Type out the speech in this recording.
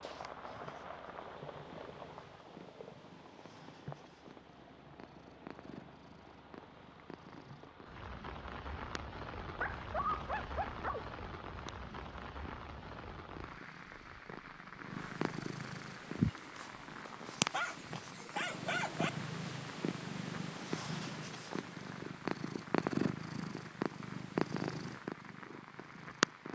(no speech)